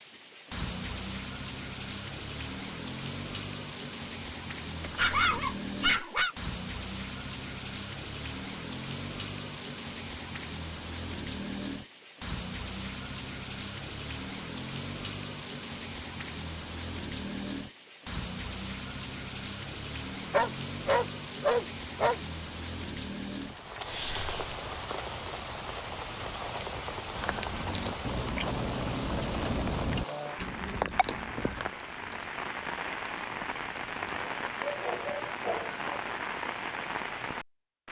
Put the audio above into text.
(no speech)